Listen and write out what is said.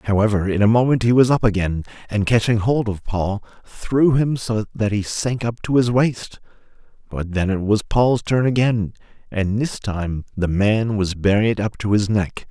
However, in a moment he was up again, and catching hold of Paul, threw him so that he sank up to his waist. But then it was Paul's turn again, and this time the man was buried up to his neck.